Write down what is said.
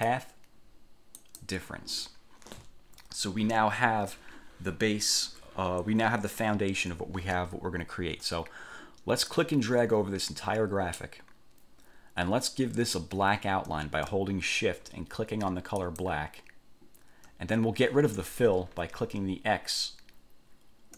path difference. So we now have the base, we now have the foundation of what we're going to create. So let's click and drag over this entire graphic, and let's give this a black outline by holding Shift and clicking on the color black. And then we'll get rid of the fill by clicking the X